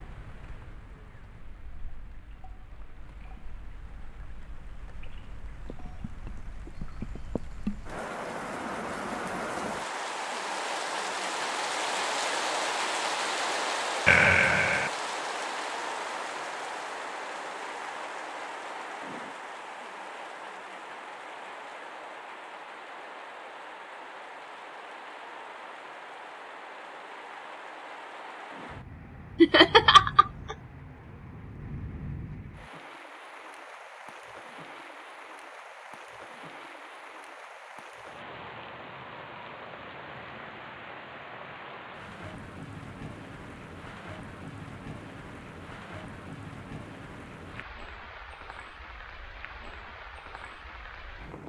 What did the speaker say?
(no speech)